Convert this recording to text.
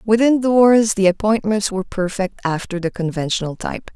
Within doors, the appointments were perfect after the conventional type.